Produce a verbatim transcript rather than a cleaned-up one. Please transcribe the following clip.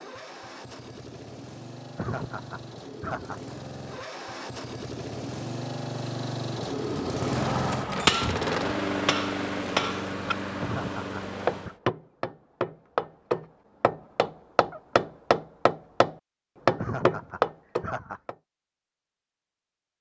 (no speech)